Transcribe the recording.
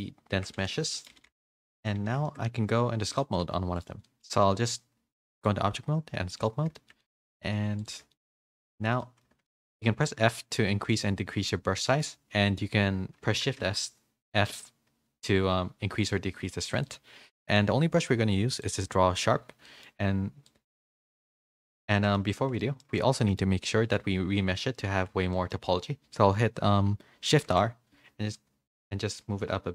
dense meshes. And now I can go into sculpt mode on one of them. So I'll just go into object mode and sculpt mode. And now you can press F to increase and decrease your brush size. And you can press Shift F to increase or decrease the strength. And the only brush we're going to use is this Draw Sharp. And before we do, we also need to make sure that we remesh it to have way more topology. So I'll hit Shift R and just move it up a